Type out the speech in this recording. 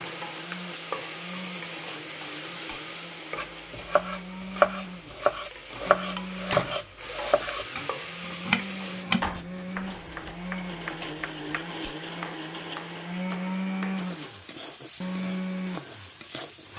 (no speech)